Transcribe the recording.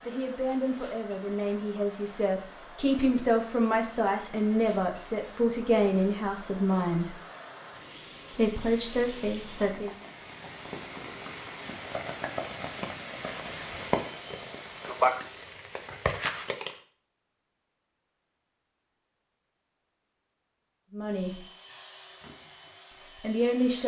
That he abandon forever the name he has usurped, keep himself from my sight, and never set foot again in house of mine. They pledged their faith that they... Come back. Money. And the only